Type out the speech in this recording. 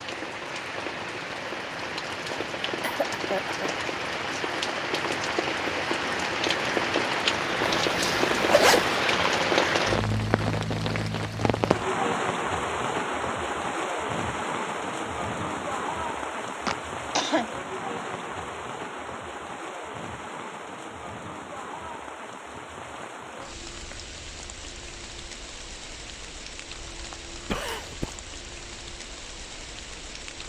(no speech)